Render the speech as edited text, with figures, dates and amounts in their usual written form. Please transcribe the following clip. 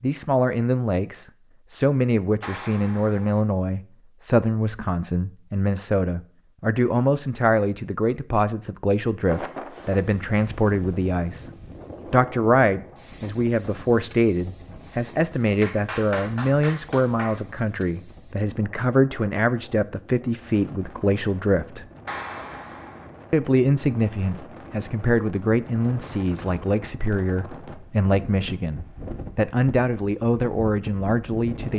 These smaller inland lakes, so many of which are seen in northern Illinois, southern Wisconsin, and Minnesota, are due almost entirely to the great deposits of glacial drift that have been transported with the ice. Dr. Wright, as we have before stated, has estimated that there are 1 million square miles of country that has been covered to an average depth of 50 feet with glacial drift. Relatively insignificant as compared with the great inland seas like Lake Superior and Lake Michigan, that undoubtedly owe their origin largely to the